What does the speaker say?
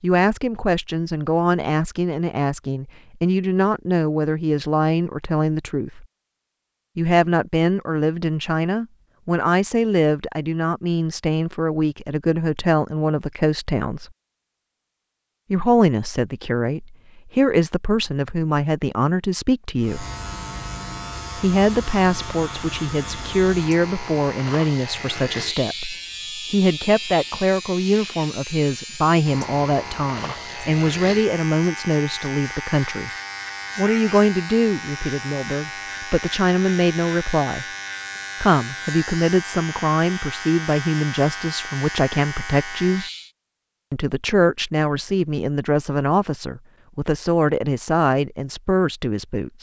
You ask him questions and go on asking and asking, and you do not know whether he is lying or telling the truth. You have not been or lived in China? When I say lived, I do not mean staying for a week at a good hotel in one of the coast towns. Your Holiness, said the curate, here is the person of whom I had the honor to speak to you. He had the passports which he had secured a year before in readiness for such a step. He had kept that clerical uniform of his by him all that time, and was ready at a moment's notice to leave the country. What are you going to do? Repeated Milburgh, but the Chinaman made no reply. Come, have you committed some crime pursued by human justice from which I can protect you? To the church now receive me in the dress of an officer, with a sword at his side and spurs to his boots.